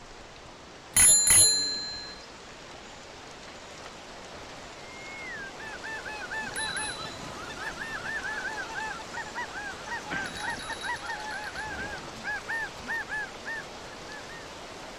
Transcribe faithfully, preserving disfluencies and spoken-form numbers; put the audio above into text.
(no speech)